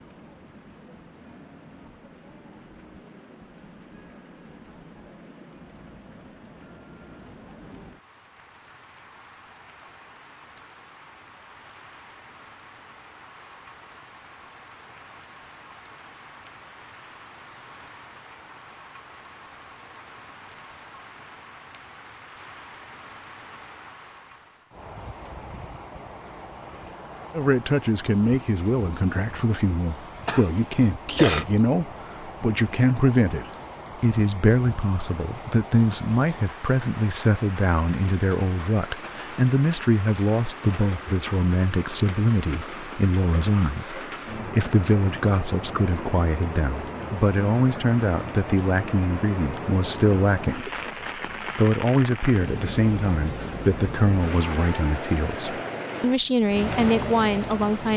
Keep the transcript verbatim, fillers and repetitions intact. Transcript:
Whoever it touches can make his will and contract for the funeral. Well, you can't kill it, you know, but you can prevent it. It is barely possible that things might have presently settled down into their old rut, and the mystery has lost the bulk of its romantic sublimity in Laura's eyes, if the village gossips could have quieted down. But it always turned out that the lacking ingredient was still lacking, though it always appeared at the same time that the Colonel was right on its heels. Machinery and make wine alongside